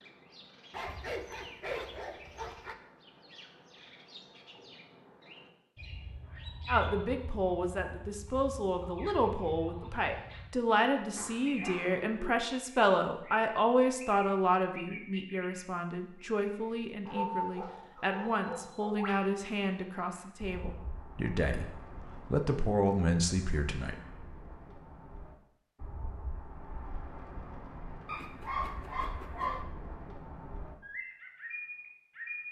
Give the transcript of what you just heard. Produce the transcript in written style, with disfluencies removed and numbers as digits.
The big pole was at the disposal of the little pole with the pipe. Delighted to see you, dear, and precious fellow. I always thought a lot of you, Mitya responded, joyfully and eagerly, at once holding out his hand across the table. Dear Daddy, let the poor old men sleep here tonight.